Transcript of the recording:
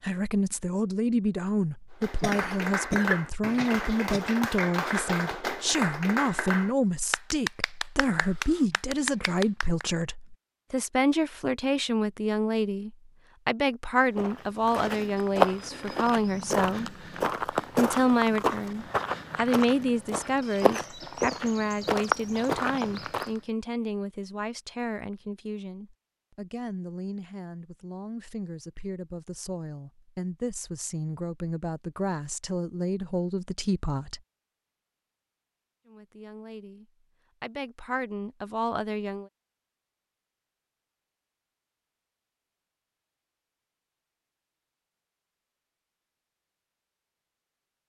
"I reckon it's the old lady be down," replied her husband, and throwing open the bedroom door, he said, "Sure enough, and no mistake. There her be, dead as a dried pilchard." "Suspend your flirtation with the young lady. I beg pardon of all other young ladies for calling her so. Until my return." Having made these discoveries, Captain Wragge wasted no time in contending with his wife's terror and confusion. Again the lean hand with long fingers appeared above the soil, and this was seen groping about the grass till it laid hold of the teapot. "With the young lady. I beg pardon of all other young ladies."